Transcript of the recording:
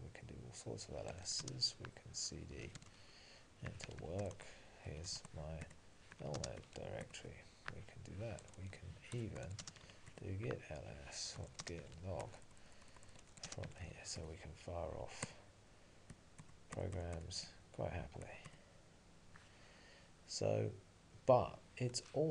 We can do all sorts of LSs. We can cd enter work. Here's my lnode directory. We can do that. We can even do git ls or git log from here, so we can fire off programs quite happily. So, but it's all